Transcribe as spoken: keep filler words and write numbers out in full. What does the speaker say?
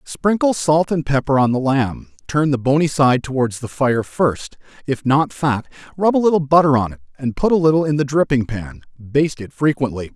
Sprinkle salt and pepper on the lamb. Turn the bony side towards the fire first. If not fat, rub a little butter on it and put a little in the dripping pan. Baste it frequently.